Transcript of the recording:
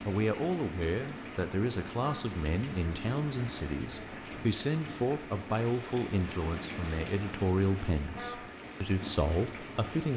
We are all aware that there is a class of men in towns and cities who send forth a baleful influence from their editorial pens. A soul, a fitting